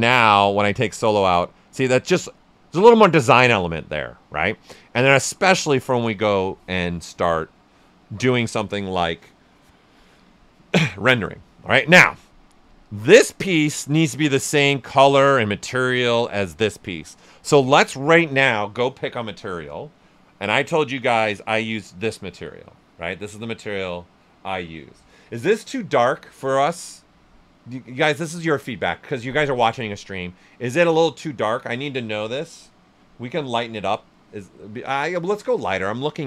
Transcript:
Now, when I take solo out, see, that's just, there's a little more design element there, right? And then especially for when we go and start doing something like rendering. All right, now, this piece needs to be the same color and material as this piece. So let's right now go pick a material. And I told you guys I used this material, right? This is the material I use. Is this too dark for us? You guys, this is your feedback because you guys are watching a stream. Is it a little too dark? I need to know this. We can lighten it up. Let's go lighter. I'm looking